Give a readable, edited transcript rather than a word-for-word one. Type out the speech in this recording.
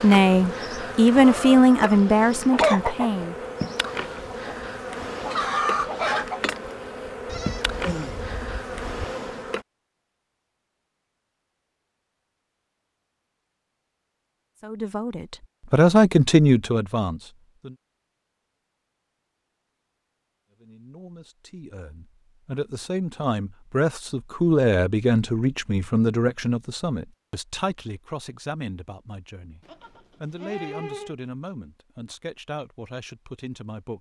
nay, even a feeling of embarrassment and pain. So devoted. But as I continued to advance, the of an enormous tea urn, and at the same time breaths of cool air began to reach me from the direction of the summit. I was tightly cross-examined about my journey, and the lady understood in a moment and sketched out what I should put into my book.